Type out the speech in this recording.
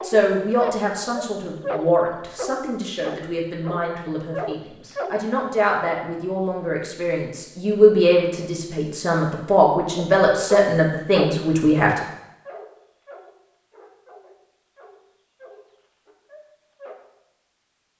So we ought to have some sort of warrant, something to show that we have been mindful of her feelings. I do not doubt that, with your longer experience, you will be able to dissipate some of the fog which envelops certain of the things which we have to...